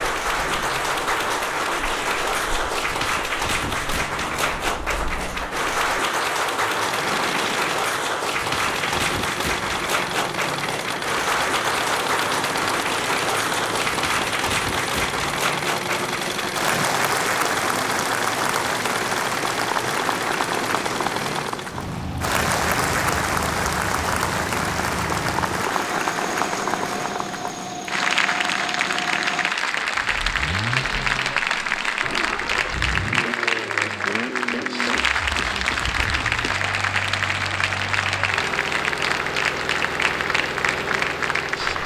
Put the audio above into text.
(no speech)